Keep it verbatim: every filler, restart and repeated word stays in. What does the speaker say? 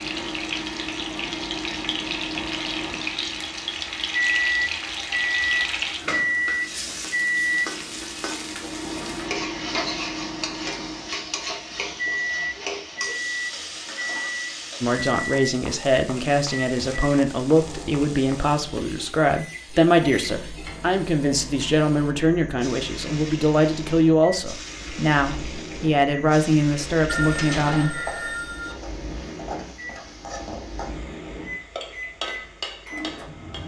Mordaunt, raising his head and casting at his opponent a look that it would be impossible to describe. Then, my dear sir, I am convinced that these gentlemen return your kind wishes, and will be delighted to kill you also. Now, he added, rising in the stirrups and looking about him.